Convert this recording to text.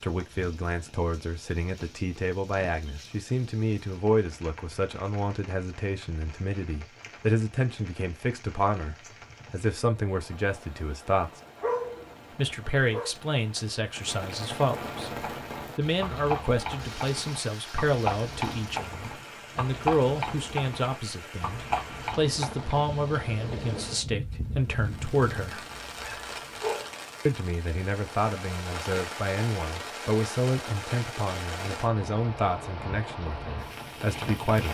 Mr. Wickfield glanced towards her, sitting at the tea-table by Agnes. She seemed to me to avoid his look with such unwonted hesitation and timidity that his attention became fixed upon her, as if something were suggested to his thoughts. Mr. Perry explains this exercise as follows. The men are requested to place themselves parallel to each other, and the girl, who stands opposite them, places the palm of her hand against the stick and turned toward her. It occurred to me that he never thought of being observed by anyone, but was so intent upon her and upon his own thoughts in connection with her, as to be quite